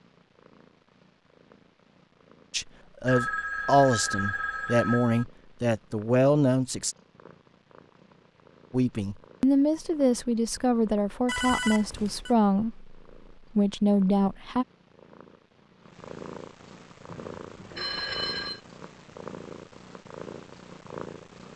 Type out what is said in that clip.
of Alliston that morning that the well-known weeping. In the midst of this, we discovered that our foretopmast was sprung, which no doubt happened.